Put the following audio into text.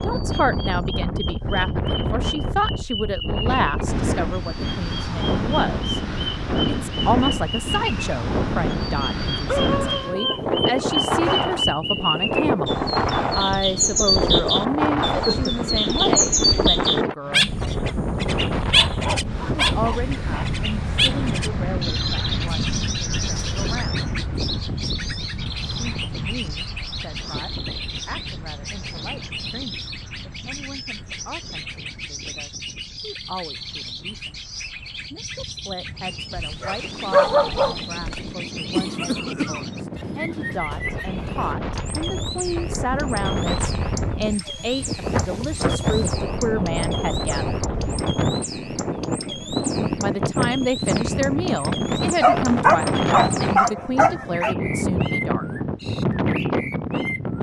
Dot's heart now began to beat rapidly, for she thought she would at last discover what the Queen's name was. "It's almost like a sideshow," cried Dot enthusiastically, as she seated herself upon a camel. "I suppose your own name fits you in the same way," ventured the girl. Dot was already up and sitting at the railway track watching the King around. "Seems to me," said Trot, "acting rather impolite and strange. If anyone comes to our country to visit us, we always treat him decent." Mr. Split had spread a white cloth on the grass close to one end of the forest, and Dot and Tot and the Queen sat around this and ate of the delicious fruit the queer man had gathered. By the time they finished their meal, it had become twilight, and the Queen declared it would soon be dark.